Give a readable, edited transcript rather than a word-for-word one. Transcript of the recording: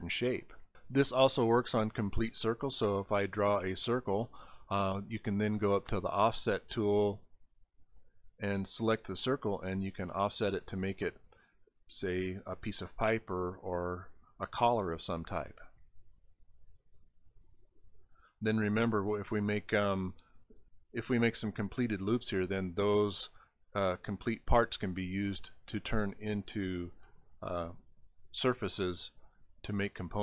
shape. This also works on complete circles, so if I draw a circle, you can then go up to the offset tool and select the circle, and you can offset it to make it, say, a piece of pipe or a collar of some type. Then remember, if we make some completed loops here, then those complete parts can be used to turn into surfaces to make components.